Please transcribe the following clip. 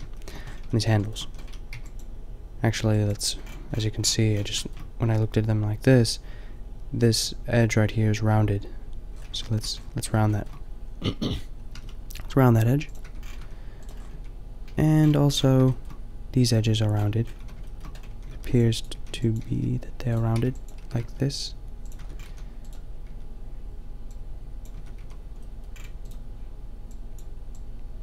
these handles. Actually, that's, as you can see, when I looked at them like this edge right here is rounded. So let's round that. Let's round that edge. And also, these edges are rounded. It appears to be that they are rounded like this.